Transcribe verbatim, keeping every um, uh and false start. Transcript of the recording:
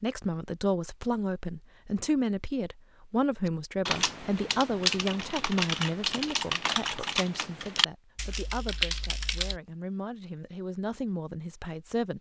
Next moment the door was flung open, and two men appeared, one of whom was Drebber, and the other was a young chap whom I had never seen before. That's what Stangerson said to that. But the other burst out swearing and reminded him that he was nothing more than his paid servant,